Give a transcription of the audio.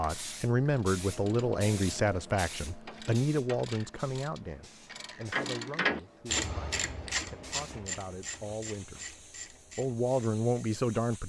and remembered with a little angry satisfaction Anita Waldron's coming out dance, and how the Runkle who was kept talking about it all winter. Old Waldron won't be so darn